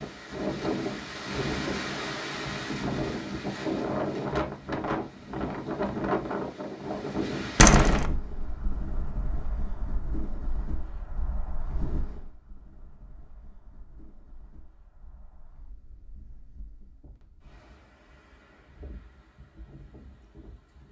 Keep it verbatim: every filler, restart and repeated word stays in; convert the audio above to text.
(no speech)